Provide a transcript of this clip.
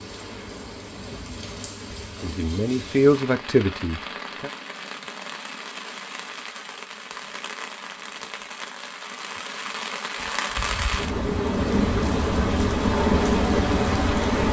and in many fields of activity.